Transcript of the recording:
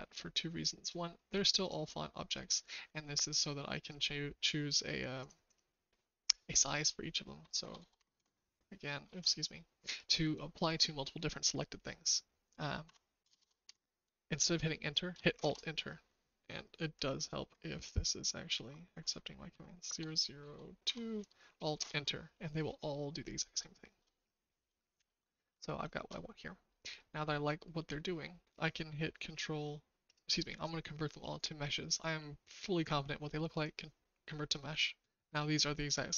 for two reasons. One, they're still all font objects, and this is so that I can choose a size for each of them. So again, to apply to multiple different selected things. Instead of hitting enter, hit Alt-Enter. And it does help if this is actually accepting my commands. 002 Alt-Enter, and they will all do the exact same thing. So I've got what I want here. Now that I like what they're doing, I can hit Control. I'm going to convert them all to meshes. I am fully confident what they look like can convert to mesh. Now these are the exact